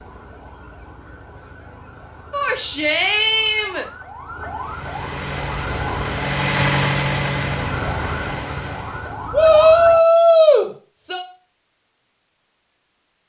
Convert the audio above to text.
For shame! Woo!